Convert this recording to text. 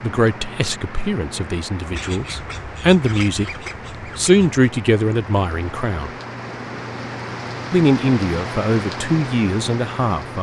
The grotesque appearance of these individuals and the music soon drew together an admiring crowd. Been in India for over 2 years and a half